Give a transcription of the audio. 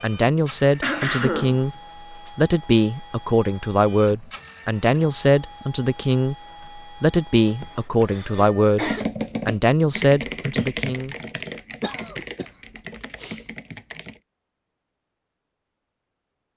And Daniel said unto the king, Let it be according to thy word. And Daniel said unto the king, Let it be according to thy word. And Daniel said unto the king,